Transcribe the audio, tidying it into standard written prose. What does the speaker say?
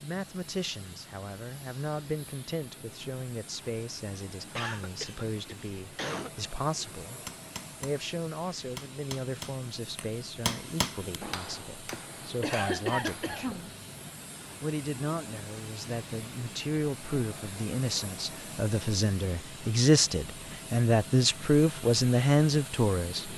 Mathematicians, however, have not been content with showing that space, as it is commonly supposed to be, is possible. They have shown also that many other forms of space are equally possible, so far as logic can show. What he did not know was that the material proof of the innocence of the Fazender existed, and that this proof was in the hands of Taurus,